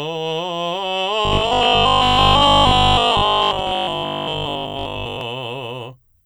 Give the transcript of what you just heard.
(no speech)